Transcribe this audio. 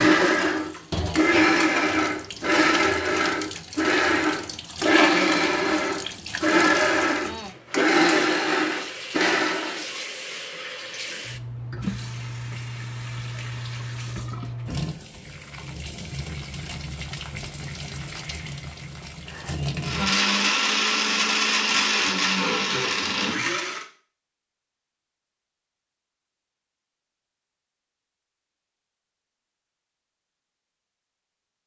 Mm.